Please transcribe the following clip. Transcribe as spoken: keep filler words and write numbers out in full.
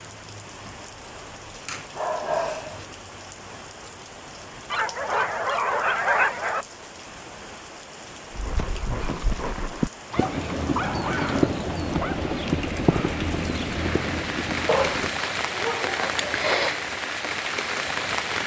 (no speech)